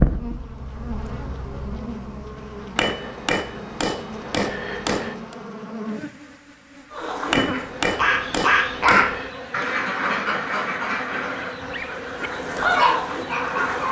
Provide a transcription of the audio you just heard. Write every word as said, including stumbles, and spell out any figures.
(no speech)